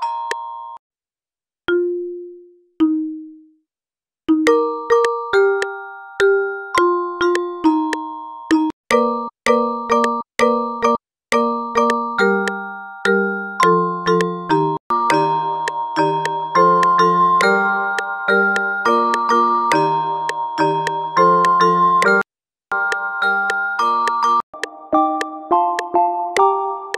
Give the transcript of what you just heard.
(no speech)